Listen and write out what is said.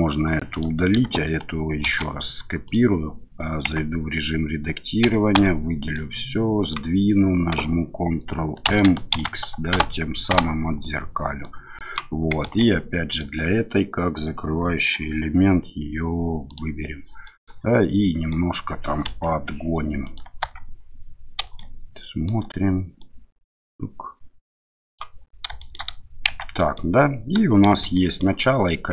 Можно эту удалить, а эту еще раз скопирую. Зайду в режим редактирования, выделю все, сдвину, нажму Ctrl-MX, да, тем самым отзеркалю. Вот, и опять же для этой, как закрывающий элемент, ее выберем. Да, и немножко там подгоним. Смотрим. Так, да, и у нас есть начало и конец.